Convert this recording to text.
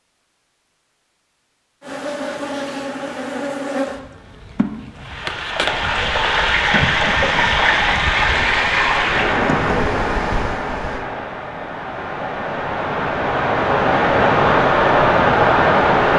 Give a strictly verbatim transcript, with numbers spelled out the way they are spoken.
(no speech)